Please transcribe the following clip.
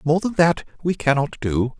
More than that we cannot do.